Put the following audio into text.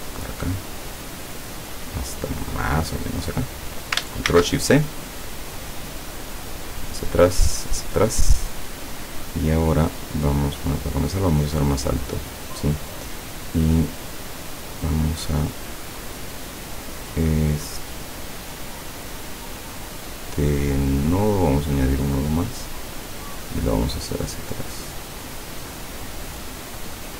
por acá, hasta más o menos acá. Control Shift C, hacia atrás, y ahora vamos a comenzar, vamos a hacer más alto, ¿sí? Y vamos a nodo, vamos a añadir un nodo más y lo vamos a hacer hacia atrás.